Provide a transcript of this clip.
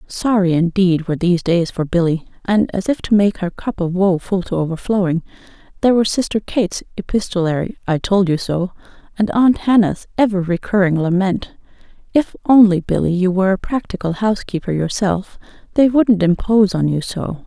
Sorry indeed were these days for Billy, and as if to make her cup of woe full to overflowing, there were Sister Kate's epistolary "I told you so," and Aunt Hannah's ever-recurring lament. If only, Billy, you were a practical housekeeper yourself, they wouldn't impose on you so.